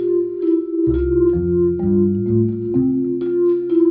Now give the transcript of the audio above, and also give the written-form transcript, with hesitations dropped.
(no speech)